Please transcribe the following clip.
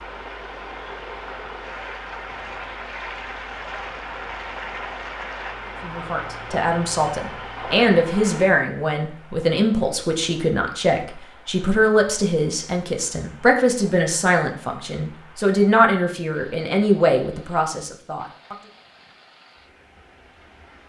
Her heart to Adam Salton, and of his bearing when, with an impulse which she could not check, she put her lips to his and kissed him. Breakfast had been a silent function, so it did not interfere in any way with the process of thought.